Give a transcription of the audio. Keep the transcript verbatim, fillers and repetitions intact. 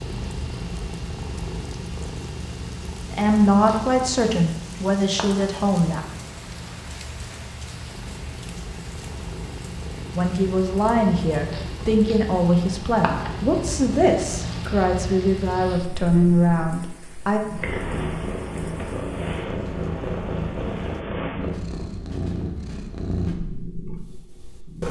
I'm not quite certain whether she's at home now. When he was lying here, thinking over his plan. "What's this?" cried Sweetie Violet, turning round. I...